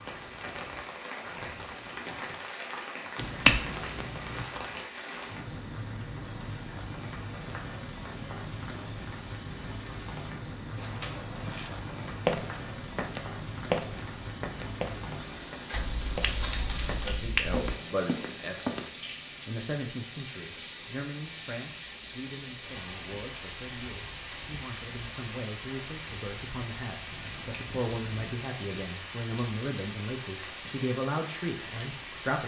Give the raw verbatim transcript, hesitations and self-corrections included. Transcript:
But it's Essen. In the seventeenth century, Germany, France, Sweden, and Spain warred for thirty years. He wanted in some way to replace the birds upon the hat, that the poor woman might be happy again. Going among the ribbons and laces, she gave a loud shriek, and, dropping